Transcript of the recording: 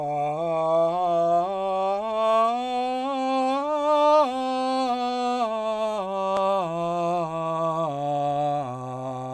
(no speech)